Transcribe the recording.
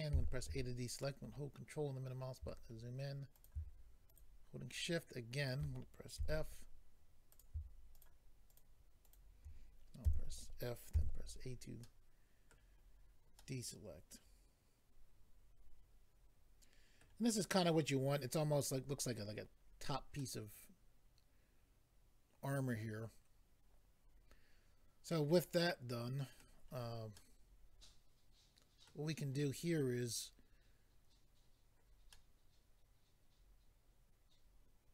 And when press A to deselect, when hold control in the middle mouse button to zoom in. Holding shift again, we'll press F. I'll press F, then press A to deselect. And this is kind of what you want. It's almost like, looks like a top piece of armor here. So with that done, what we can do here is